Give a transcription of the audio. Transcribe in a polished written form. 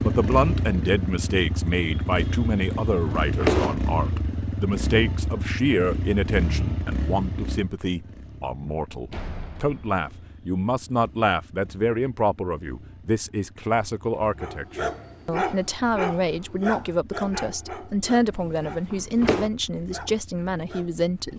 But the blunt and dead mistakes made by too many other writers on art, the mistakes of sheer inattention and want of sympathy, are mortal. Don't laugh. You must not laugh. That's very improper of you. This is classical architecture. In a towering rage, would not give up the contest, and turned upon Glenarvan, whose intervention in this jesting manner he resented.